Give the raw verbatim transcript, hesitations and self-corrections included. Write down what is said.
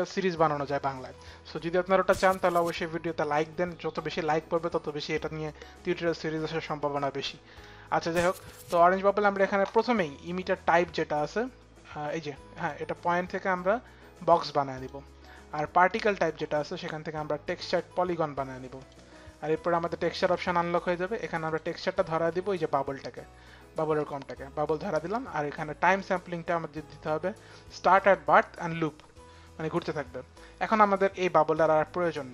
Series বানানো যায় বাংলায়। সো যদি আপনারা ওটা চান তাহলে অবশ্যই ভিডিওতে লাইক দেন, যত বেশি লাইক পড়বে তত বেশি এটা নিয়ে টিউটোরিয়াল সিরিজ আসার সম্ভাবনা বেশি। আচ্ছা যাই হোক, তো অরেঞ্জ বাবল আমরা এখানে প্রথমেই ইমিটার টাইপ যেটা আছে এই যে হ্যাঁ এটা পয়েন্ট থেকে আমরা বক্স বানিয়ে দিব, আর পার্টিকেল টাইপ যেটা আছে সেখান থেকে আমরা টেক্সচার পলিগন বানিয়ে নিব। আর এরপর আমাদের টেক্সচার অপশন আনলক হয়ে যাবে, এখানে আমরা টেক্সচারটা ধরা দিব এই যে বাবলটাকে, বাবলের কমটাকে বাবল ধরা দিলাম। আর এখানে টাইম স্যাম্পলিংটা আমাদের দিতে হবে start at birth and loop, মানে ঘুরতে থাকবে। এখন আমাদের এই বাবলটার আর প্রয়োজন